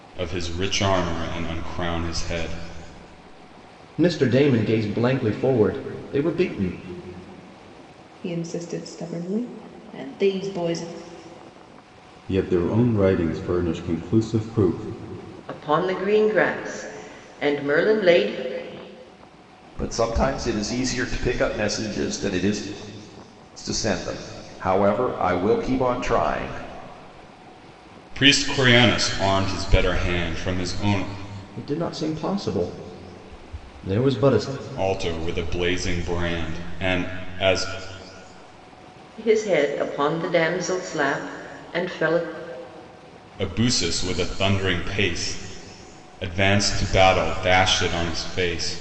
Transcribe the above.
of his rich armor and uncrown his head. Mr. Damon gazed blankly forward. They were beaten. He insisted stubbornly. And thieves, boys. Yet their own writings furnish conclusive proof. Upon the green grass, and Merlin laid. But sometimes it is easier to pick up messages than it is to send them. However, I will keep on trying. Priest Corianus armed his better hand from his own. It did not seem possible. There was but an altar with a blazing brand, and as his head upon the damsel's lap, and fell Abusus with a thundering pace advanced to battle, dashed it on his face.